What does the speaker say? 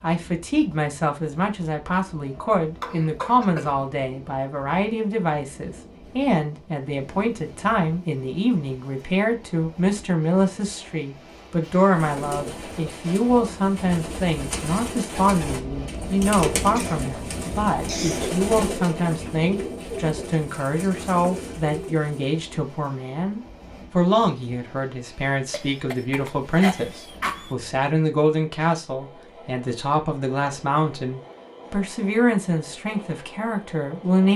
I fatigued myself as much as I possibly could in the commons all day by a variety of devices, and at the appointed time in the evening repaired to Mr. Millis's street. But Dora, my love, if you will sometimes think, not despondingly, no, far from it, but if you will sometimes think, just to encourage yourself, that you're engaged to a poor man? For long he had heard his parents speak of the beautiful princess, who sat in the golden castle, at the top of the glass mountain. Perseverance and strength of character will enable